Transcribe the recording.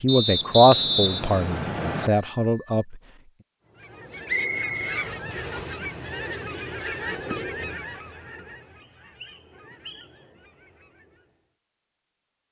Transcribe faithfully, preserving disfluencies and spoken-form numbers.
He was a cross old party that sat huddled up.